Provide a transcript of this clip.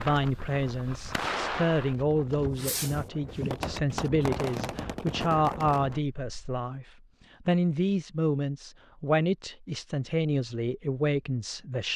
divine presence, stirring all those inarticulate sensibilities which are our deepest life. Then in these moments, when it instantaneously awakens the